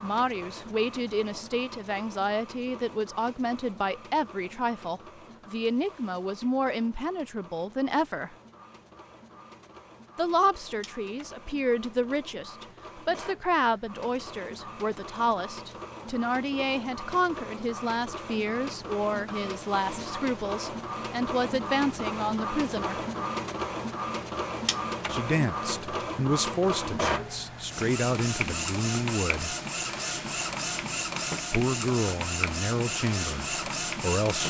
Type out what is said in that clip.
Marius waited in a state of anxiety that was augmented by every trifle. The enigma was more impenetrable than ever. The lobster trees appeared the richest, but the crab and oysters were the tallest. Thénardier had conquered his last fears, or his last scruples, and was advancing on the prisoner. She danced, and was forced to dance, straight out into the gloomy wood. Poor girl in her narrow chamber, or else